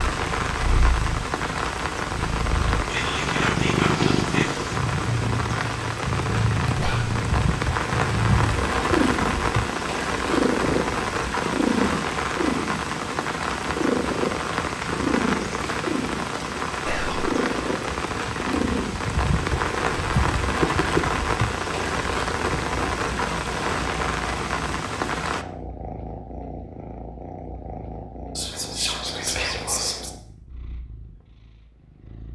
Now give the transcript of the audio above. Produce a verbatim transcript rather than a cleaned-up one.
(no speech)